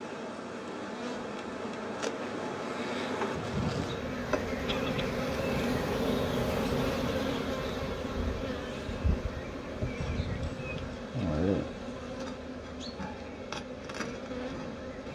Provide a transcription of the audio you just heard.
(no speech)